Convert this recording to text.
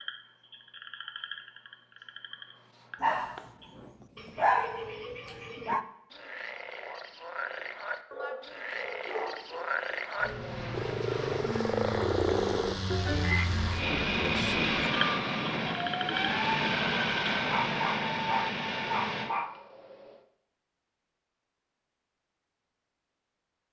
(no speech)